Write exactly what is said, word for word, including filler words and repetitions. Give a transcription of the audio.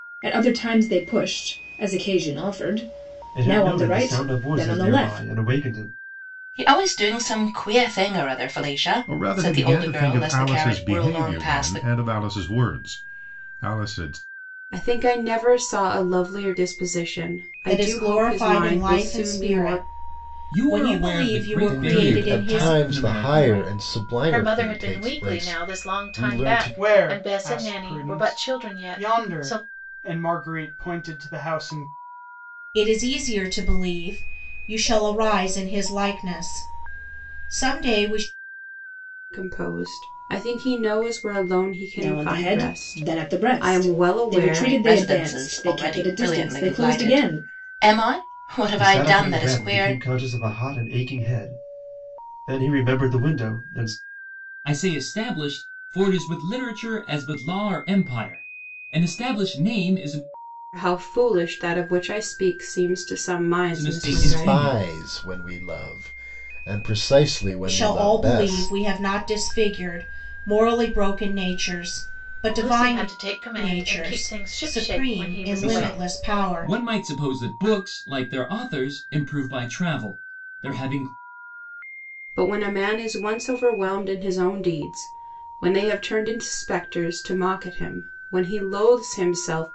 At other times they pushed, as occasion offered. Now on the right, then on the left. And awakened him. You're always doing some queer thing or other, Felicia, well, rather said the older girl as the carriage whirled on past the... and of Alice's words. Alice said, I think I never saw a lovelier disposition. I do hope his mind will soon be more... You when you believe you were created in his... At times the higher and sublimer Her mother had been weakly now this long time back, where, and Bess and Nanny Prudence. Were but children yet. Yonder, so... and Marguerite pointed to the house and... It is easier to believe you shall arise in his likeness. Some day we sh composed. I think he knows where alone he can now find the head, rest. Then at the breast. I am well aware. They retreated, they advanced. They kept at a distance. They closed again. Am I? What have I done that is queer? He became conscious of a hot and aching head. Then he remembered the window and... I say established, for it is with literature as with law or empire. An established name is... How foolish that of which I speak seems to some minds. We despise when we love, and precisely when we shall all best. Believe we have not disfigured, morally broken natures, but divine had to take command natures, and keep things supreme in limitless power. One might suppose that books, like their authors, improve by travel. They're having... But when a man is once overwhelmed in his own deeds, when they have turned into spectres to mock at him, when he loathes himself